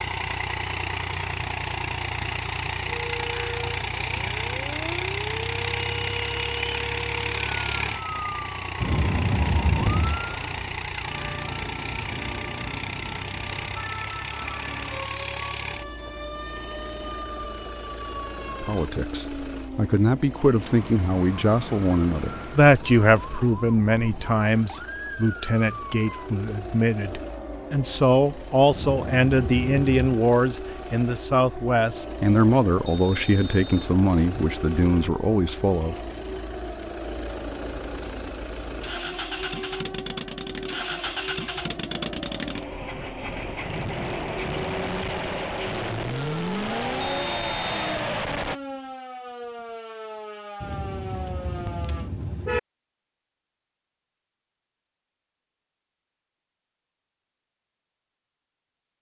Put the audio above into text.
Politics. I could not be quit of thinking how we jostle one another. That you have proven many times, Lieutenant Gatewood admitted, and so also ended the Indian Wars in the Southwest. And their mother, although she had taken some money, which the dunes were always full of.